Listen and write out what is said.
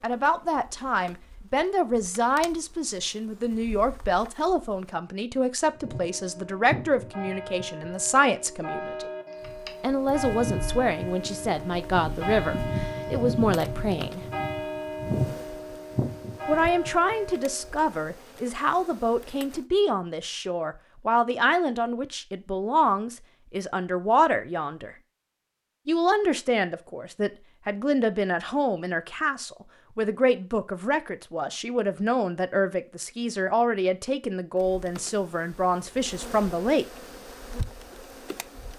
At about that time, Benda resigned his position with the New York Bell Telephone Company to accept a place as the Director of Communication in the science community. And Eliza wasn't swearing when she said, "My God, the river." It was more like praying. What I am trying to discover is how the boat came to be on this shore, while the island on which it belongs is underwater yonder. You will understand, of course, that had Glinda been at home in her castle, where the great book of records was, she would have known that Ervik the Skeezer already had taken the gold and silver and bronze fishes from the lake.